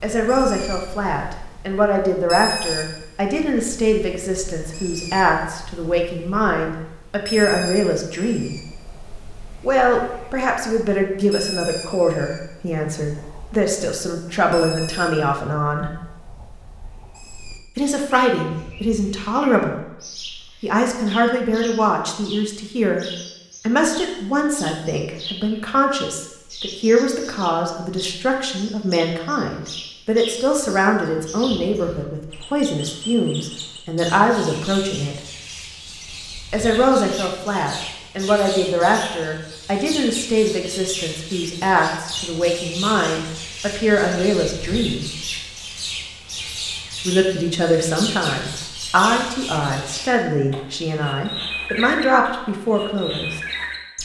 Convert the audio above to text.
As I rose, I fell flat, and what I did thereafter, I did in a state of existence whose acts, to the waking mind, appear unreal as a dream. Well, perhaps you had better give us another quarter, he answered. There's still some trouble in the tummy off and on. It is affrighting. It is intolerable. The eyes can hardly bear to watch, the ears to hear. I must at once, I think, have been conscious that here was the cause of the destruction of mankind, that it still surrounded its own neighborhood with poisonous fumes, and that I was approaching it. As I rose, I fell flat, and what I did thereafter, I did in a state of existence whose acts, to the waking mind, appear unreal as a dream. We looked at each other sometimes, eye to eye, steadily, she and I, but mine dropped before Chloe's.